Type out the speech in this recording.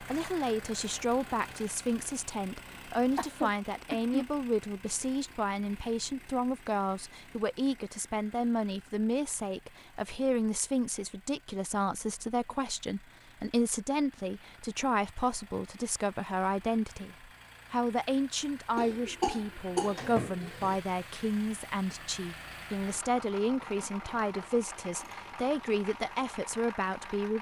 A little later she strolled back to the Sphinx's tent, only to find that amiable Riddle besieged by an impatient throng of girls who were eager to spend their money for the mere sake of hearing the Sphinx's ridiculous answers to their question, and incidentally to try if possible to discover her identity. How the ancient Irish people were governed by their kings and chiefs. In the steadily increasing tide of visitors, they agree that the efforts are about to be